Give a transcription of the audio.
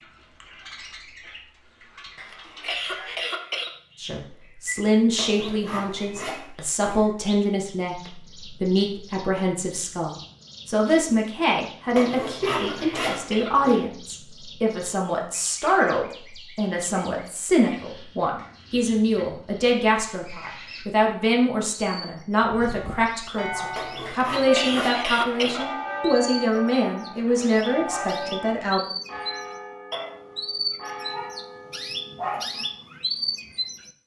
Slim, shapely haunches, a supple, tendinous neck, the meek, apprehensive skull. So this McKay had an acutely interested audience, if a somewhat startled and a somewhat cynical one. He's a mule, a dead gastropod, without vim or stamina, not worth a cracked kreutzer. Copulation without copulation? He was a young man. It was never expected that Albert...